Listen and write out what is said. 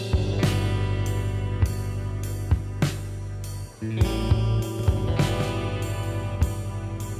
(no speech)